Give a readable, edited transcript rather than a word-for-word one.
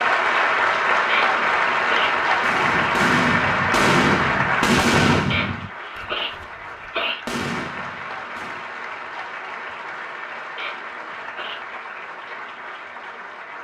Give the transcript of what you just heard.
(no speech)